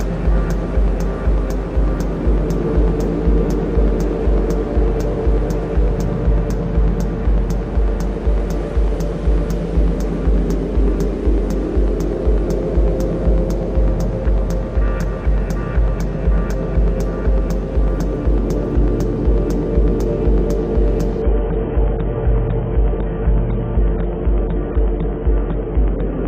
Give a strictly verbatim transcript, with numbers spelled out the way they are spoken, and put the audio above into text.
(no speech)